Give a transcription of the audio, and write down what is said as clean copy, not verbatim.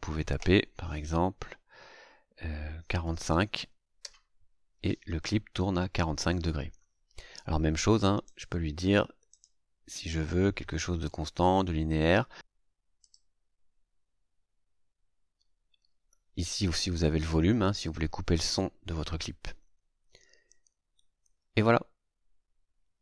pouvez taper par exemple 45 et le clip tourne à 45 degrés. Alors même chose, hein, je peux lui dire si je veux quelque chose de constant, de linéaire. Ici aussi vous avez le volume, hein, si vous voulez couper le son de votre clip. Et voilà.